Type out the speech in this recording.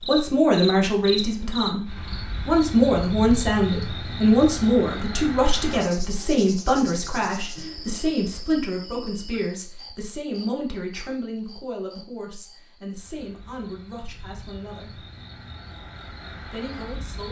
Once more the Marshal raised his baton, once more the horn sounded, and once more the two rushed together with the same thunderous crash, the same splinter of broken spears, the same momentary trembling recoil of the horse, and the same onward rush past one another. Then he rode slowly